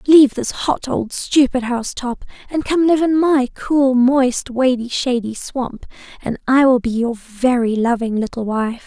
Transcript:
Leave this hot old stupid housetop and come live in my cool, moist, wady, shady swamp, and I will be your very loving little wife."